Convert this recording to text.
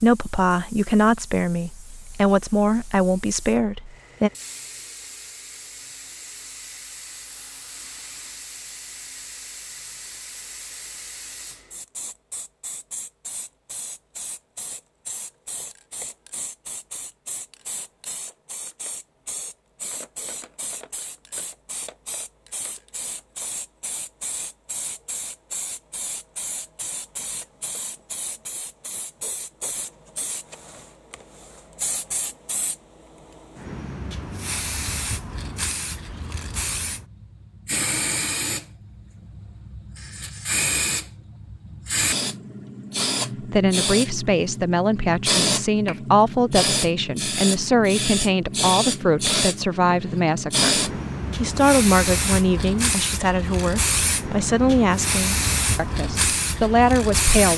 No, Papa, you cannot spare me. And what's more, I won't be spared. That in a brief space the melon patch was a scene of awful devastation, and the surrey contained all the fruit that survived the massacre. He startled Margaret one evening as she sat at her work by suddenly asking breakfast. The latter was pale